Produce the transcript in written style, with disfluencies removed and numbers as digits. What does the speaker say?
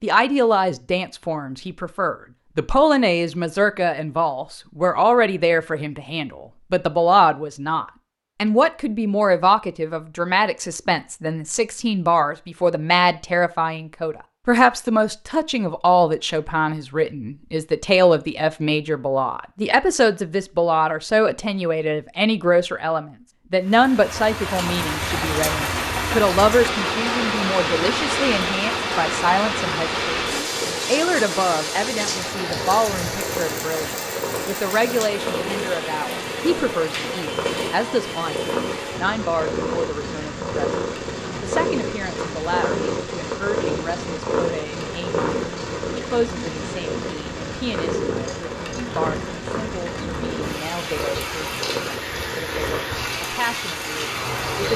the idealized dance forms he preferred. The Polonaise, mazurka, and valse were already there for him to handle, but the ballade was not. And what could be more evocative of dramatic suspense than the 16 bars before the mad, terrifying coda? Perhaps the most touching of all that Chopin has written is the tale of the F major ballade. The episodes of this ballade are so attenuated of any grosser elements that none but psychical meanings should be read into. Could a lover's confusion be more deliciously enhanced by silence and hesitation? Ehlert above evidently sees a ballroom picture of brilliance, with the regulation to hinder a vowel. He prefers the E, as does Kleinberg, 9 bars before the return of the present. The second appearance of the latter leads to an urging, restless coda in A minor, which closes in the same key, and pianissimo with 2 bars in a simple, serene, now veiled, a passionate